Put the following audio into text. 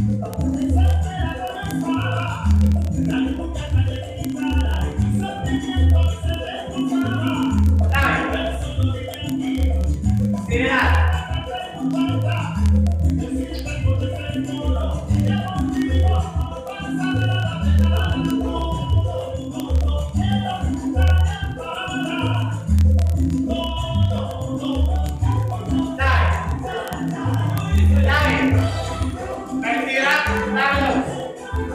(no speech)